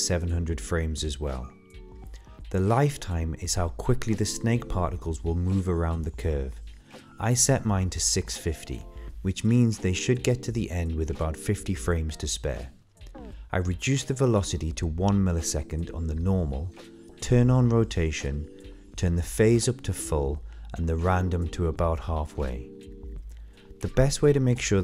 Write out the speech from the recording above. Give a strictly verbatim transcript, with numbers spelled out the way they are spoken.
seven hundred frames as well. The lifetime is how quickly the snake particles will move around the curve. I set mine to six fifty, which means they should get to the end with about fifty frames to spare. I reduce the velocity to one millisecond on the normal, turn on rotation, turn the phase up to full and the random to about halfway. The best way to make sure